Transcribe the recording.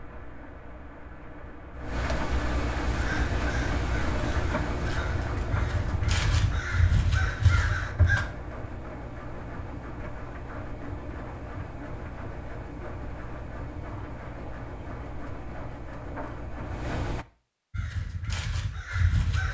(no speech)